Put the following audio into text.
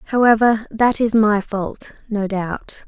However, that is my fault, no doubt.